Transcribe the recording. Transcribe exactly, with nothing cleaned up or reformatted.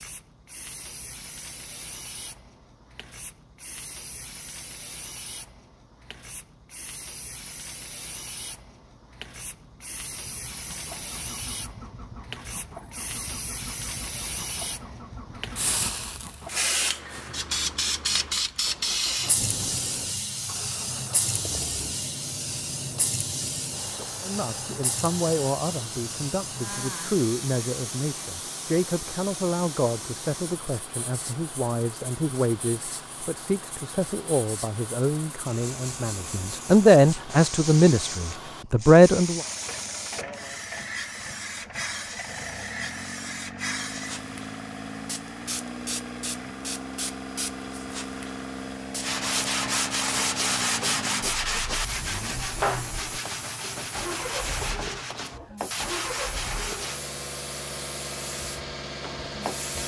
Must, in some way or other, be conducted to the true measure of nature. Jacob cannot allow God to settle the question as to his wives and his wages, but seeks to settle all by his own cunning and management. And then, as to the ministry, the bread and wine.